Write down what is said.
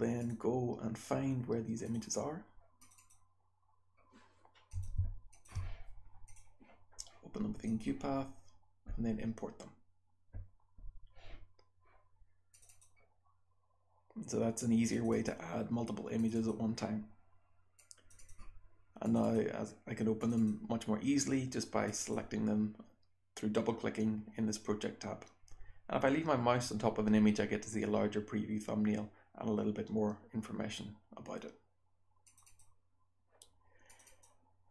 then go and find where these images are. Open them within QuPath and then import them. So that's an easier way to add multiple images at one time. And now I can open them much more easily just by selecting them through double clicking in this project tab. And if I leave my mouse on top of an image, I get to see a larger preview thumbnail and a little bit more information about it.